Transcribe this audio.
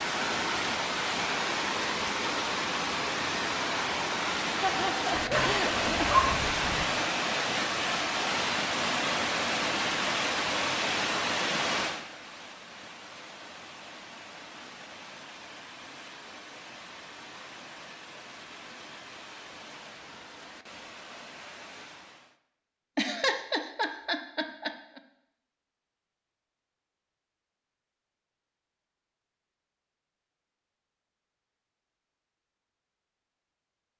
(no speech)